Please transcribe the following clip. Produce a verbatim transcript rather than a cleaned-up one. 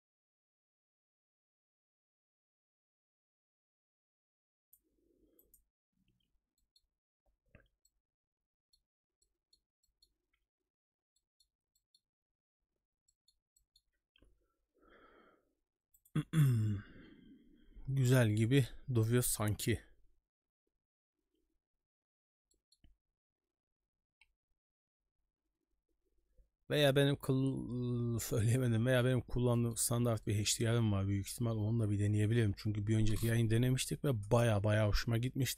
Güzel gibi duruyor sanki. Veya benim söyleyemedim veya benim kullandığım standart bir H D R'ım var büyük ihtimal, onu da bir deneyebilirim. Çünkü bir önceki yayın denemiştik ve baya baya hoşuma gitmişti.